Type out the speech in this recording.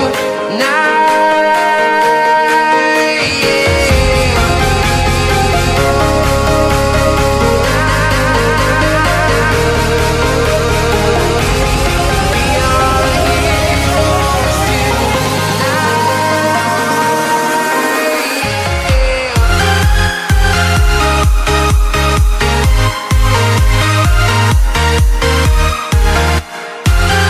(no speech)